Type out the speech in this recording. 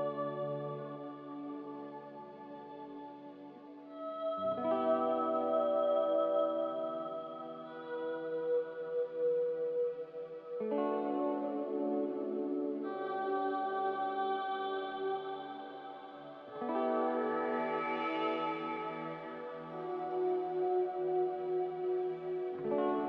(no speech)